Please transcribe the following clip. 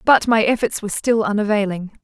But my efforts were still unavailing.